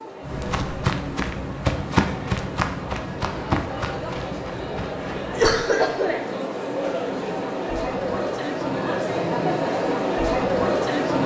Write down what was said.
(no speech)